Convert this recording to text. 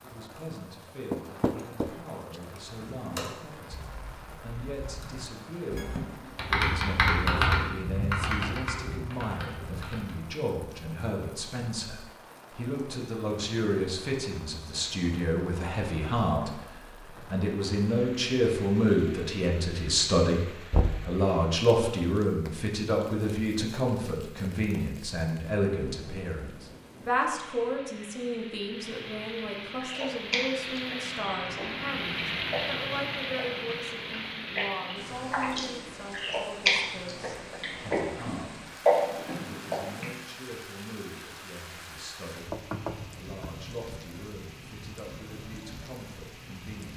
It was pleasant to feel that he had power over so large a property, and yet disagreeable. It was not really their enthusiastic admirer of Henry George and Herbert Spencer. He looked at the luxurious fittings of the studio with a heavy heart, and it was in no cheerful mood that he entered his study, a large, lofty room fitted up with a view to comfort, convenience, and elegant appearance. Vast chords and singing themes that ran like clusters of little swinging stars and harmonies that were like the very voice of infinite law, resolving in itself all discourse. A large, lofty room fitted up with a view to comfort, convenience,